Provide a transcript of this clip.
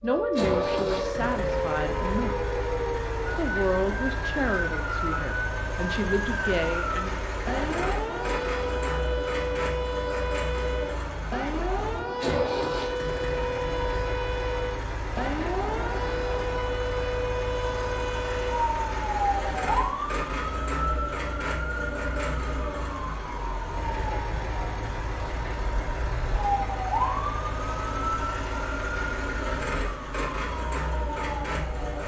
No one knew if she was satisfied or not. The world was charitable to her, and she lived a gay and